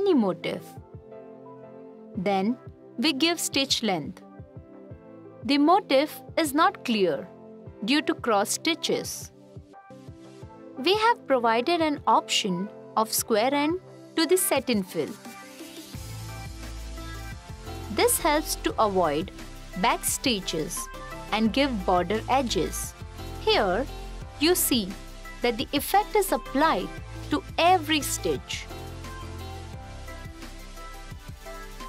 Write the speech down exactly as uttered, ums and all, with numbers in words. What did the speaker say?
any motif. Then we give stitch length. The motif is not clear due to cross stitches. We have provided an option of square end to the satin fill. This helps to avoid back stitches and give border edges. Here you see that the effect is applied to every stitch.